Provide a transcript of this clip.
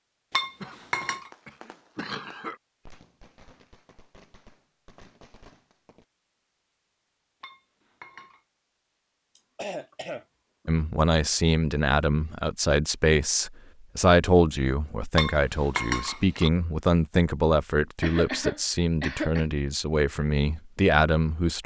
And when I seemed an atom outside space, as I told you, or think I told you, speaking with unthinkable effort through lips that seemed eternities away from me, the atom whose